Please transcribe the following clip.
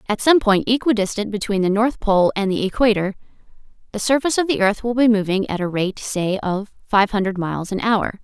At some point equidistant between the North Pole and the equator, the surface of the Earth will be moving at a rate, say, of 500 miles an hour.